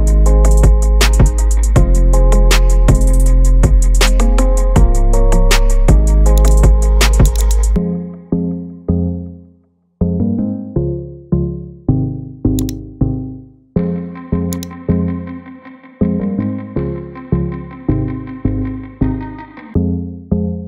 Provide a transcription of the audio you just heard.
(no speech)